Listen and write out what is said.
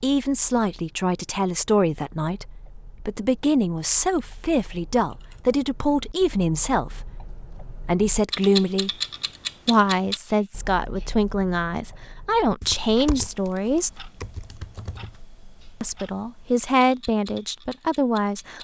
even slightly tried to tell a story that night, but the beginning was so fearfully dull that it appalled even himself, and he said gloomily, "Why," said Scott with twinkling eyes, "I don't change stories." Hospital, his head bandaged, but otherwise